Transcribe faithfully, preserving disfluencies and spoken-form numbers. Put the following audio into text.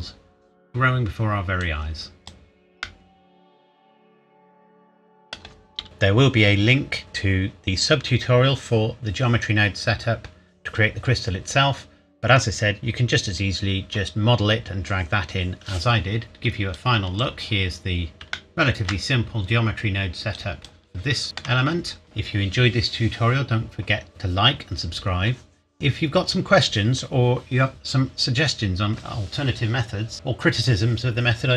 growing before our very eyes. There will be a link to the sub-tutorial for the geometry node setup to create the crystal itself, but as I said, you can just as easily just model it and drag that in as I did. To give you a final look, here's the relatively simple geometry node setup for this element. If you enjoyed this tutorial, don't forget to like and subscribe. If you've got some questions or you have some suggestions on alternative methods or criticisms of the method